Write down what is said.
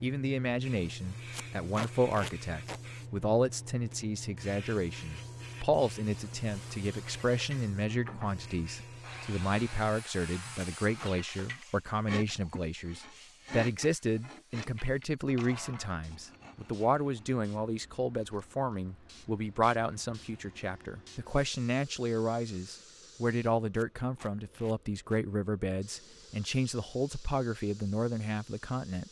Even the imagination, that wonderful architect, with all its tendencies to exaggeration, palls in its attempt to give expression in measured quantities to the mighty power exerted by the great glacier or combination of glaciers that existed in comparatively recent times. What the water was doing while these coal beds were forming will be brought out in some future chapter. The question naturally arises, where did all the dirt come from to fill up these great river beds and change the whole topography of the northern half of the continent?